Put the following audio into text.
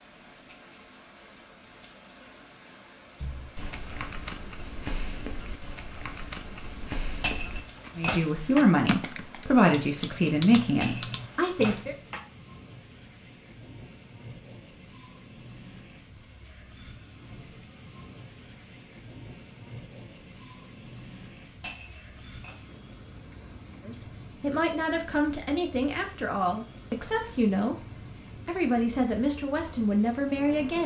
May do with your money, provided you succeed in making it. I think it might not have come to anything after all. Success, you know. Everybody said that Mr. Weston would never marry again.